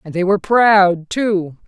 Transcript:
And they were proud, too.